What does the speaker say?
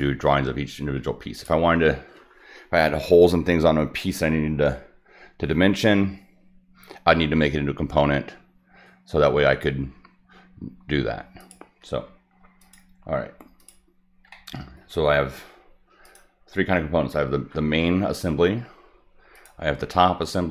do drawings of each individual piece. If I had holes and things on a piece I needed to dimension, I'd need to make it into a component so that way I could do that. So, all right. So I have 3 kind of components. I have the main assembly, I have the top assembly,